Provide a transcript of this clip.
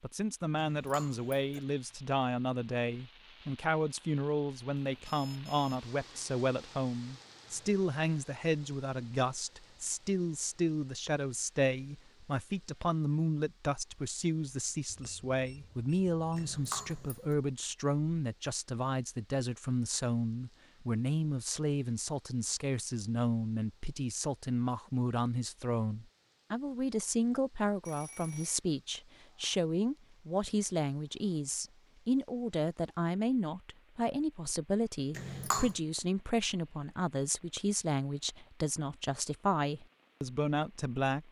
But since the man that runs away lives to die another day, and cowards' funerals, when they come, are not wept so well at home, still hangs the hedge without a gust, still the shadows stay, my feet upon the moonlit dust pursues the ceaseless way. With me along some strip of herbage strown that just divides the desert from the sown, where name of slave and sultan scarce is known, and pity Sultan Mahmud on his throne. I will read a single paragraph from his speech, showing what his language is, in order that I may not, by any possibility, produce an impression upon others which his language does not justify. Was blown out to black,